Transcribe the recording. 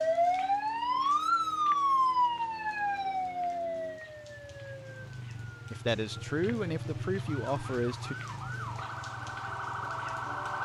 If that is true, and if the proof you offer is to